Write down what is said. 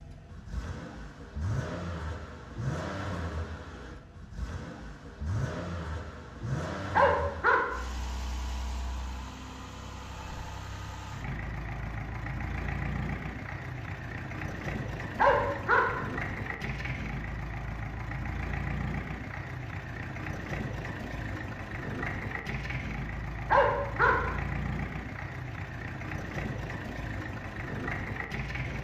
(no speech)